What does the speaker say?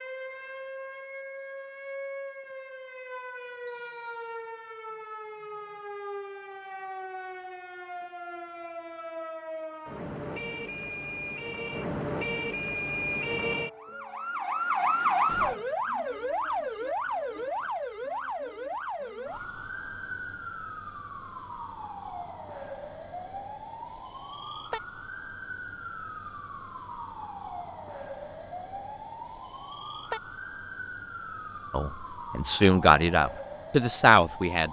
And soon got it up. To the south, we had